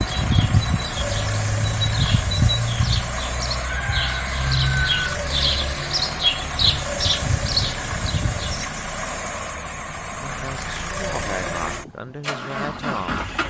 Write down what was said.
But that's Jorge Mas under his right arm.